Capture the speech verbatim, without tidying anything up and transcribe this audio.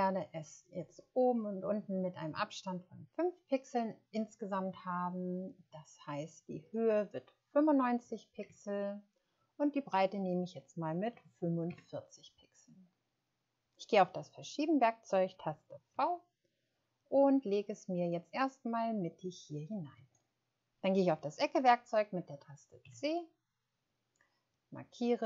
werde es jetzt oben und unten mit einem Abstand von fünf Pixeln insgesamt haben. Das heißt, die Höhe wird fünfundneunzig Pixel und die Breite nehme ich jetzt mal mit fünfundvierzig Pixeln. Ich gehe auf das Verschieben-Werkzeug, Taste V und lege es mir jetzt erstmal mittig hier hinein. Dann gehe ich auf das Ecke-Werkzeug mit der Taste C, markiere